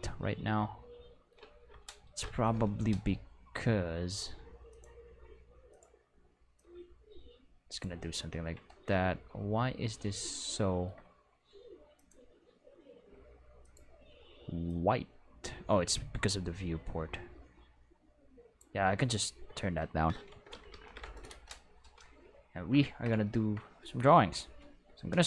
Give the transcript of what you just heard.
right now. It's probably because it's gonna do something like that. Why is this so white? Oh, it's because of the viewport. Yeah, I can just turn that down. And we are gonna do some drawings. So I'm gonna